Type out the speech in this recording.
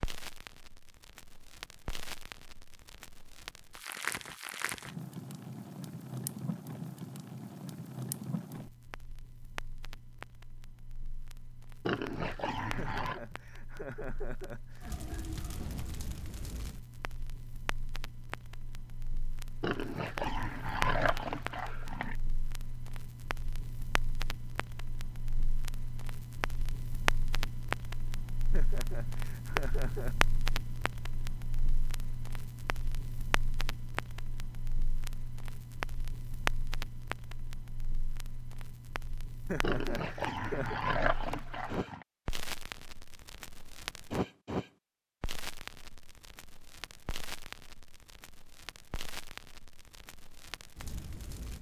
(no speech)